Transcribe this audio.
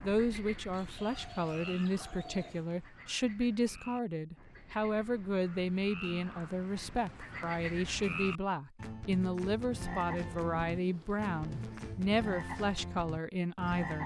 Those which are flesh-colored in this particular should be discarded, however good they may be in other respects. Variety should be black. In the liver-spotted variety, brown. Never flesh color in either.